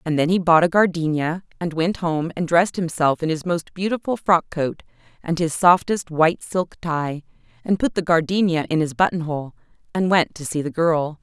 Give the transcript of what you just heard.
And then he bought a gardenia, and went home and dressed himself in his most beautiful frock-coat, and his softest white silk tie, and put the gardenia in his buttonhole, and went to see the girl.